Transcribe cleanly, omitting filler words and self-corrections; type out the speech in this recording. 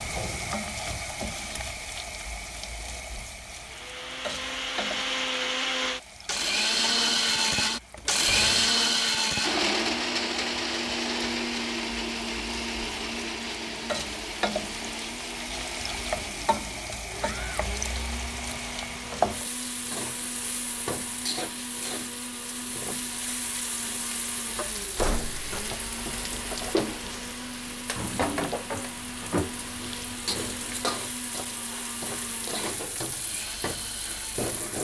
(no speech)